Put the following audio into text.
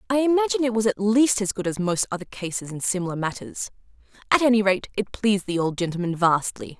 I imagine it was at least as good as most other cases in similar matters. At any rate, it pleased the old gentleman vastly.